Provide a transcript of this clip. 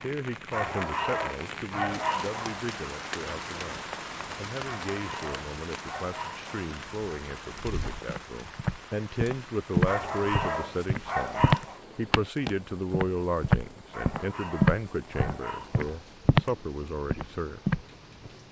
Ere he cautioned the sentinels to be doubly vigilant throughout the night, and having gazed for a moment at the placid stream flowing at the foot of the castle, and tinged with the last rays of the setting sun, he proceeded to the royal lodgings, and entered the banquet chamber, where supper was already served.